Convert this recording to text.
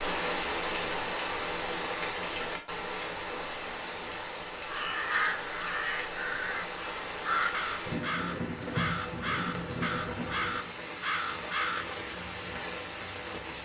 (no speech)